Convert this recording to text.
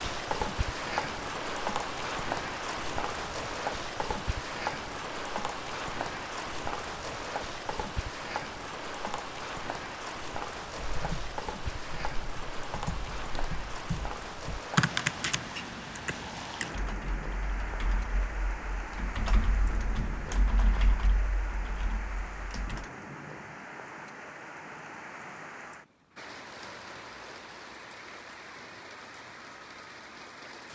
(no speech)